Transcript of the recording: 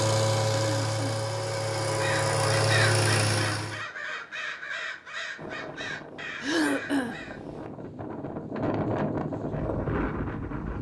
(no speech)